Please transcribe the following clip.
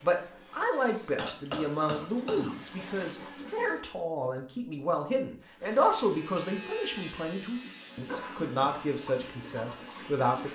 But I like best to be among the weeds because they're tall and keep me well hidden, and also because they punish me playing too. Could not give such consent without the